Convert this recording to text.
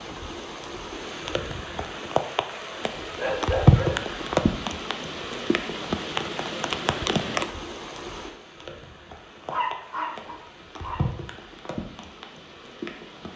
(no speech)